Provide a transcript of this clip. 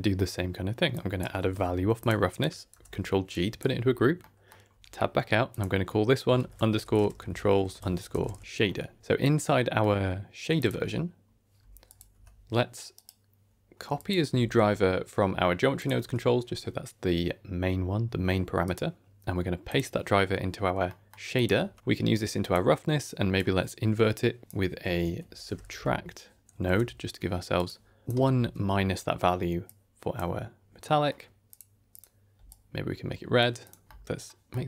do the same kind of thing. I'm going to add a value of my roughness, Control G to put it into a group, tab back out, and I'm going to call this one _controls_shader. So inside our shader version, let's copy as new driver from our geometry nodes controls, just so that's the main one, the main parameter. And we're going to paste that driver into our shader. We can use this into our roughness, and maybe let's invert it with a subtract node, just to give ourselves 1 minus that value for our metallic. Maybe we can make it red. Let's make